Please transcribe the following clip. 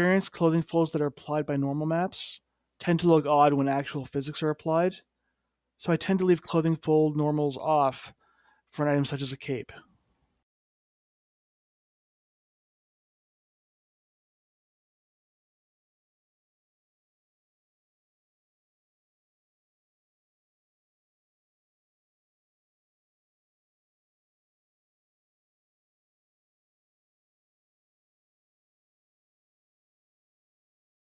clothing flows that are applied by normal maps tend to look odd when actual physics are applied, so I tend to leave clothing fold normals off for an item such as a cape.